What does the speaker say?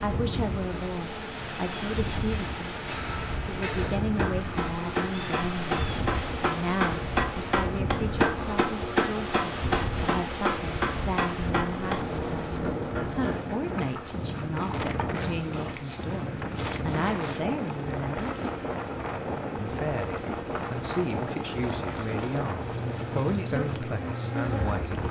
I wish I were a boy. I'd go to sea with you. It would be getting away from all dreams at any rate. And now, there's hardly a creature who crosses the doorstep that has something sad and unhappy to tell. Not a fortnight since you knocked at Jane Wilson's door. And I was there, you remember? Fairly, and see what its uses really are. For in its own place and way,